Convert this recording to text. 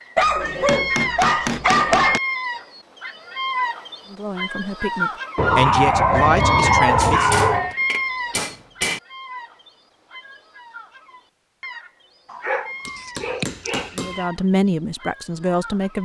Glowing from her picnic. And yet, light is transfixed. In regard to many of Miss Braxton's girls to make a